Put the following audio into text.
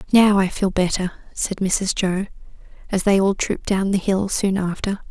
"Now I feel better," said Mrs. Joe, as they all trooped down the hill soon after.